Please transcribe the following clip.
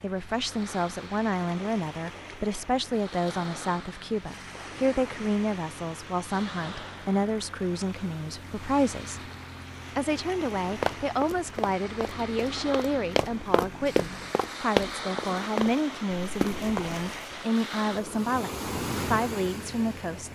They refreshed themselves at one island or another, but especially at those on the south of Cuba. Here they careen their vessels, while some hunt, and others cruise in canoes for prizes. As they turned away, they almost collided with Hideyoshi O'Leary and Paula Quitten. Pirates, therefore, had many canoes of the Indians in the Isle of Sambales, 5 leagues from the coast